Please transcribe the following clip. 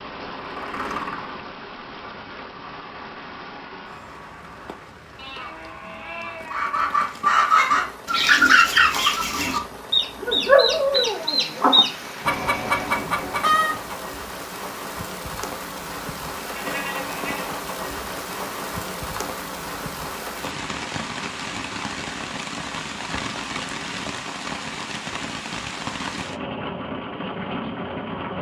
(no speech)